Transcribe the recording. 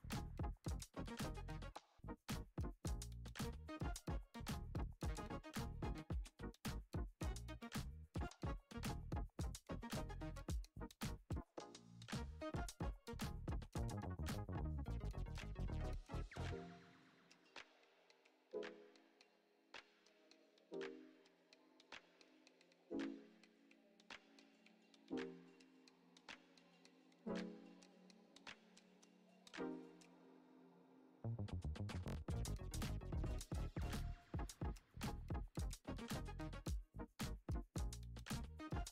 (no speech)